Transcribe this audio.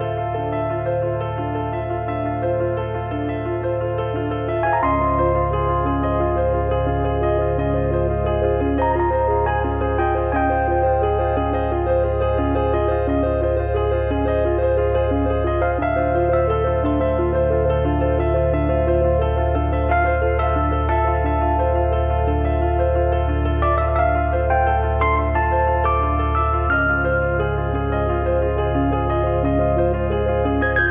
(no speech)